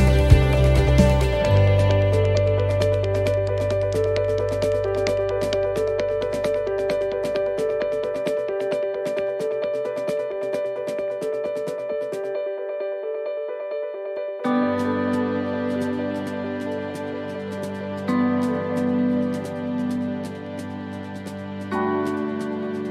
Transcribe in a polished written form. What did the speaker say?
(no speech)